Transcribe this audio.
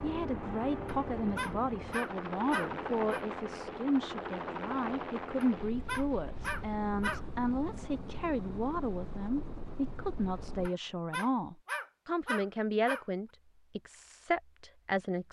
He had a great pocket in his body filled with water, for if his skin should get dry, he couldn't breathe through it. And unless he carried water with him, he could not stay ashore at all. Compliment can be eloquent, except as an